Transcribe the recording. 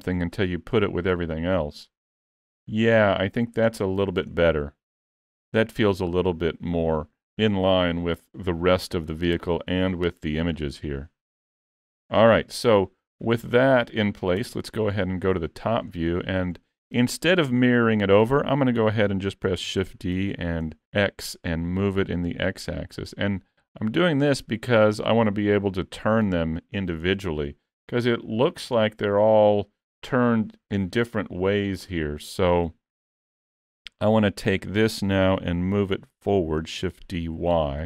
something until you put it with everything else. Yeah, I think that's a little bit better. That feels a little bit more in line with the rest of the vehicle and with the images here. All right, so with that in place, let's go ahead and go to the top view, and instead of mirroring it over, I'm going to go ahead and just press Shift-D and X and move it in the X-axis. And I'm doing this because I want to be able to turn them individually, because it looks like they're all turned in different ways here. So I want to take this now and move it forward, Shift-D-Y.